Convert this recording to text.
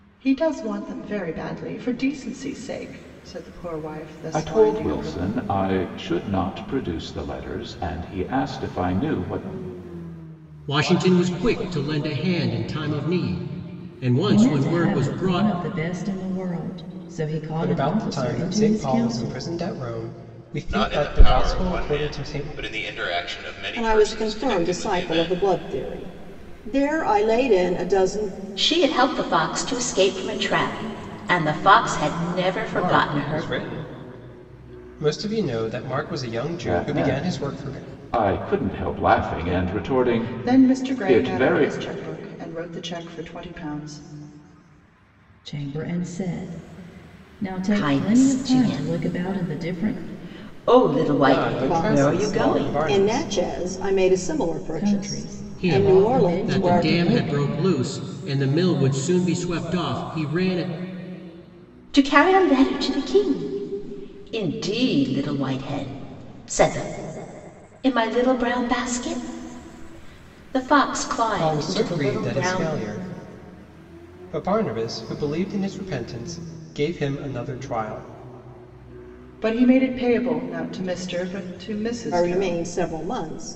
"He does want them very badly, for decency's sake," said the poor wife, thus I told Wilson I should not produce the letters, and he asked if I knew what. Washington was quick to lend a hand in time of need, and once when word was brought, one of the best in the world, so he called. But about the time that St. Paul was imprisoned at Rome, we think that the gospel according to St. but in the interaction of many. And I was a confirmed disciple of the blood theory. There I laid in a dozen. She had helped the fox to escape from a trap, and the fox had never forgotten her. Most of you know that Mark was a young Jew who began his work for God. I couldn't help laughing and retorting. Then Mr. Gray got out his checkbook and wrote the check for £20. Chamber and said, "Now take plenty of time to look about in the different." "Oh, little white, where are you going?" In Natchez, I made a similar purchase. In New Orleans, that the dam had broke loose and the mill would soon be swept off, he ran it to carry a letter to the king. "Indeed, little white hen," said the "in my little brown basket." The fox climbed into the little brown. But Barnabas, who believed in his repentance, gave him another trial. But he made it payable, not to Mr. but to Mrs. I remained several months.